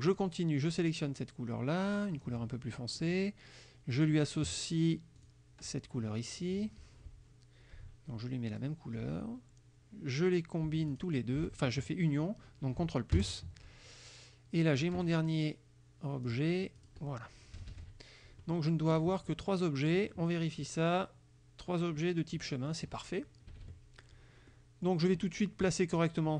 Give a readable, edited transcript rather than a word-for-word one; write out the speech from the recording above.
Je continue, je sélectionne cette couleur-là, une couleur un peu plus foncée. Je lui associe cette couleur ici. Donc je lui mets la même couleur. Je les combine tous les deux. Enfin, je fais union, donc CTRL+. Et là, j'ai mon dernier objet. Voilà. Donc je ne dois avoir que 3 objets. On vérifie ça. 3 objets de type chemin, c'est parfait. Donc je vais tout de suite placer correctement